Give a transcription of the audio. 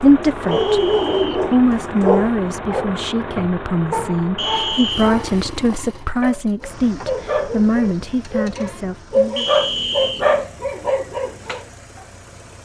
Indifferent, almost morose before she came upon the scene, he brightened to a surprising extent the moment he found himself